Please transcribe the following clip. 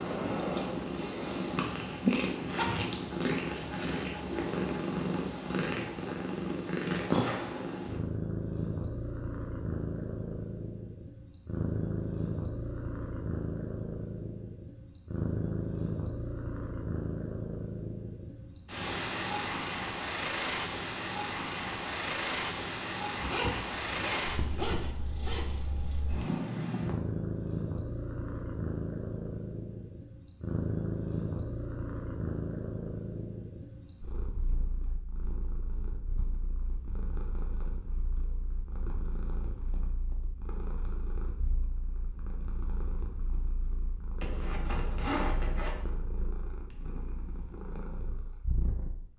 (no speech)